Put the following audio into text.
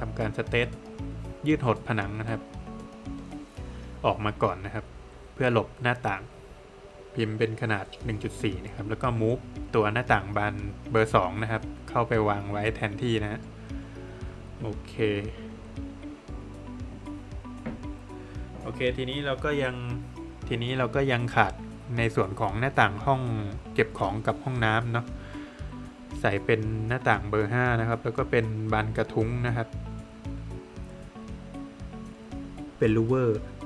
ทำการสเตทยืดหดผนังนะครับออกมาก่อนนะครับเพื่อหลบหน้าต่างพิมพ์เป็นขนาด 1.4 นะครับแล้วก็มูฟตัวหน้าต่างบานเบอร์ 2นะครับเข้าไปวางไว้แทนที่นะโอเคทีนี้เราก็ยังขาดในส่วนของหน้าต่างห้องเก็บของกับห้องน้ำเนาะใส่เป็นหน้าต่างเบอร์ 5นะครับแล้วก็เป็นบานกระทุ้งนะครับเป็นลูเวอร์